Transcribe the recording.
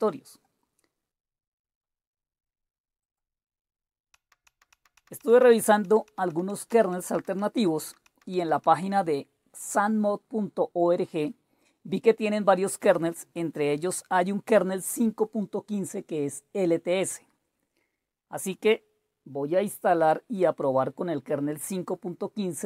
satisfactorios. Estuve revisando algunos kernels alternativos y en la página de sandmod.org vi que tienen varios kernels, entre ellos hay un kernel 5.15 que es LTS. Así que voy a instalar y a probar con el kernel 5.15